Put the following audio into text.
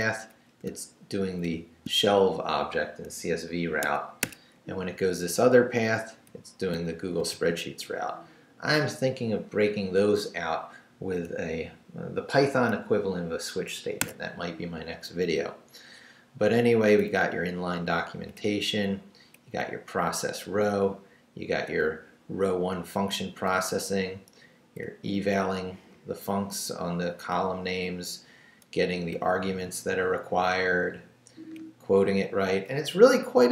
path, it's doing the shelve object in the CSV route. And when it goes this other path, it's doing the Google Spreadsheets route. I'm thinking of breaking those out with the Python equivalent of a switch statement. That might be my next video. But anyway, we got your inline documentation, you got your process row, you got your row 1 function processing, you're evaling the funcs on the column names, getting the arguments that are required, quoting it right, and it's really quite